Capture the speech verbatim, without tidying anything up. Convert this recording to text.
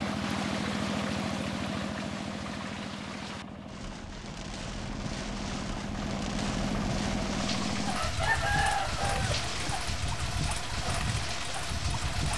(no speech)